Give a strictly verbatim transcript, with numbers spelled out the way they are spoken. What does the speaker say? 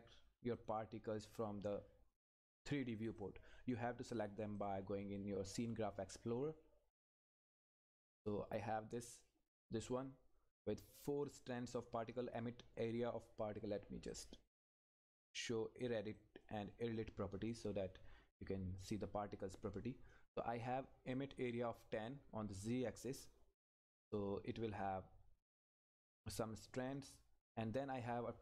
your particles from the three D viewport. You have to select them by going in your Scene Graph Explorer. So I have this this one with four strands of particle emit area of particle. Let me just show irradiate and irrelate properties so that you can see the particles property. So I have emit area of ten on the z-axis, so it will have some strands, and then I have a